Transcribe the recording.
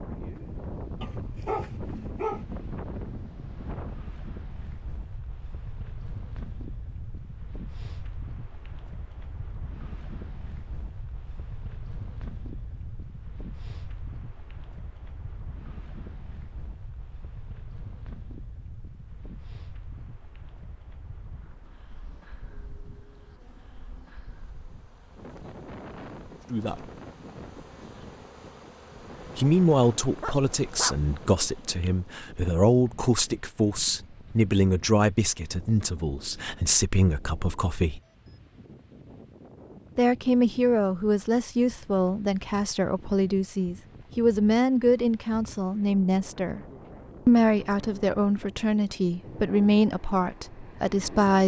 You? Through that. He meanwhile talked politics and gossiped to him with her old caustic force, nibbling a dry biscuit at intervals and sipping a cup of coffee. There came a hero who was less youthful than Castor or Polydeuces. He was a man good in counsel named Nestor. Marry out of their own fraternity, but remain apart, a despised